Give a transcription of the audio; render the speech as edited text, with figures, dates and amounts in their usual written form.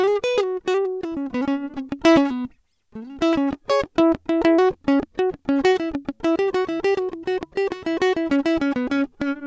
(no speech)